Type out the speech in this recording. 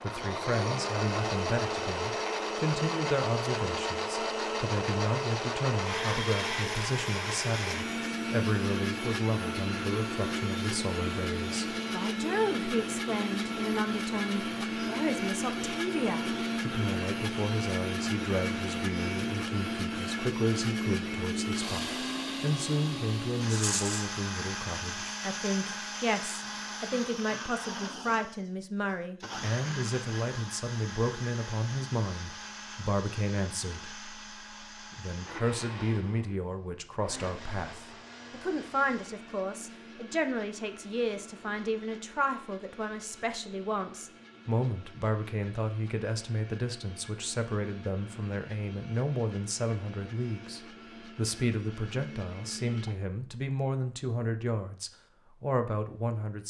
The three friends, having nothing better to do, continued their observations, but they could not yet determine the topographical position of the satellite. Every relief was leveled under the reflection of the solar rays. "By Jove!" he exclaimed in an undertone. "Where is Miss Octavia?" Keeping the light before his eyes, he dragged his weary, aching feet as quickly as he could towards the spot, and soon came to a miserable-looking little cottage. I think it might possibly frighten Miss Murray. And, as if a light had suddenly broken in upon his mind, Barbicane answered, "Then cursed be the meteor which crossed our path." I couldn't find it, of course. It generally takes years to find even a trifle that one especially wants. Moment, Barbicane thought he could estimate the distance which separated them from their aim at no more than 700 leagues. The speed of the projectile seemed to him to be more than 200 yards, or about 160